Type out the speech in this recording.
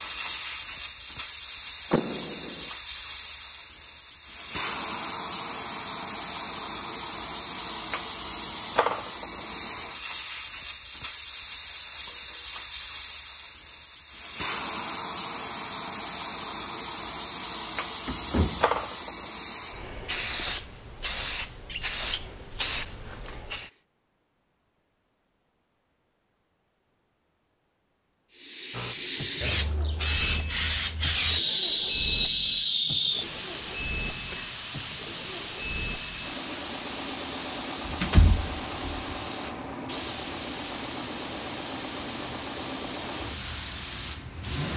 (no speech)